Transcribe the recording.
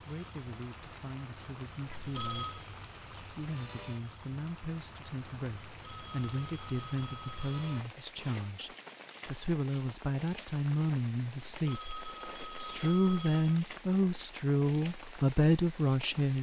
Greatly relieved to find that he was not too late, Kitty leant against the lamppost to take breath, and waited the advent of the pony and his charge. The Swiveller was by that time moaning in his sleep. "Strew then, oh strew, a bed of rushes,